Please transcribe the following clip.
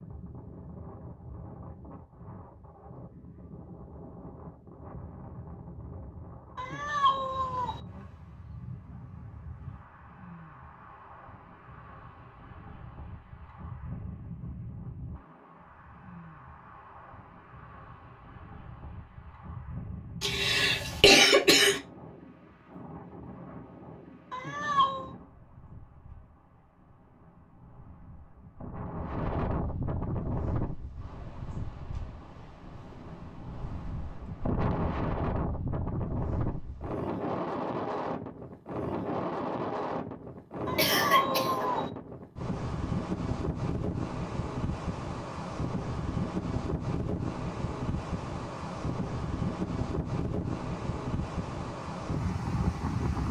(no speech)